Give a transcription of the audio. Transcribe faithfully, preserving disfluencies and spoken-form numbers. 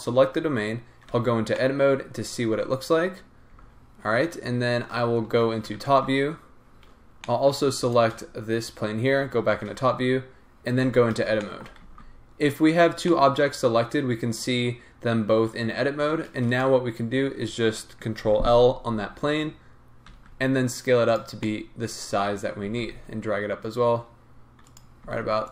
select the domain. I'll go into edit mode to see what it looks like. Alright, and then I will go into top view. I'll also select this plane here, go back into top view, and then go into edit mode. If we have two objects selected, we can see them both in edit mode, and now what we can do is just control L on that plane and then scale it up to be the size that we need and drag it up as well, right about